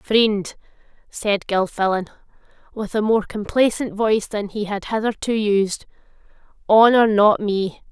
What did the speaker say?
"Friend," said Gilfillan, with a more complacent voice than he had hitherto used, "honour not me.